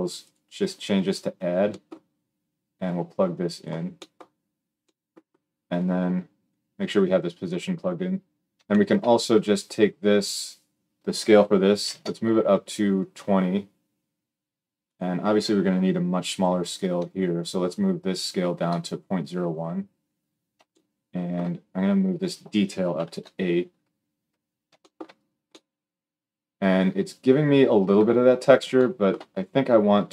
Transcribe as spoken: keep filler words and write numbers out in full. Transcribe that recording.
just change this to add, and we'll plug this in. And then make sure we have this position plugged in. And we can also just take this, the scale for this, let's move it up to twenty. And obviously we're going to need a much smaller scale here. So let's move this scale down to zero point zero one. And I'm going to move this detail up to eight. And it's giving me a little bit of that texture, but I think I want